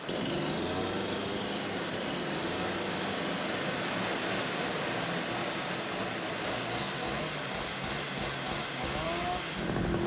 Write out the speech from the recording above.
(no speech)